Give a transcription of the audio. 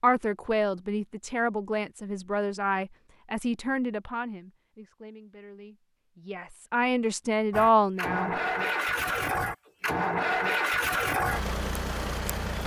Arthur quailed beneath the terrible glance of his brother's eye as he turned it upon him, exclaiming bitterly, "Yes, I understand it all now."